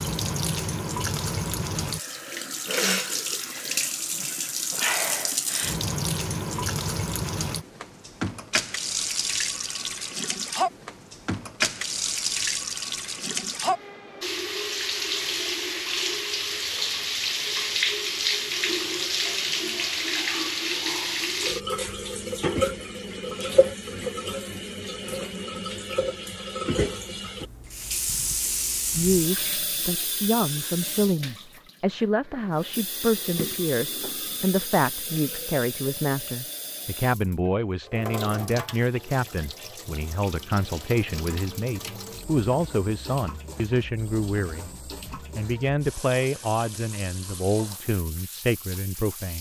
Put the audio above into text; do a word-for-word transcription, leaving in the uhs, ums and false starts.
You, that's young from silliness. As she left the house, she burst into tears, and the fact Mewks carried to his master. The cabin boy was standing on deck near the captain when he held a consultation with his mate, who was also his son. The musician grew weary and began to play odds and ends of old tunes, sacred and profane.